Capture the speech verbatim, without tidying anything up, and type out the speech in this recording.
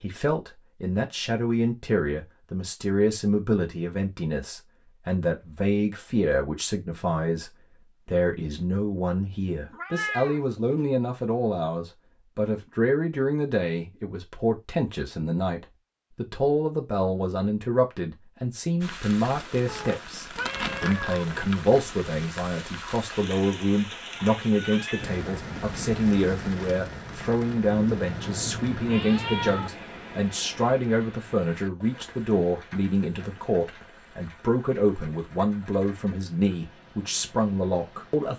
He felt in that shadowy interior the mysterious immobility of emptiness, and that vague fear which signifies, there is no one here. This alley was lonely enough at all hours, but if dreary during the day, it was portentous in the night. The toll of the bell was uninterrupted, and seemed to mark their steps. Gwynplaine, convulsed with anxiety, crossed the lower room, knocking against the tables, upsetting the earthenware, throwing down the benches, sweeping against the jugs, and striding over the furniture, reached the door leading into the court, and broke it open with one blow from his knee, which sprung the lock. A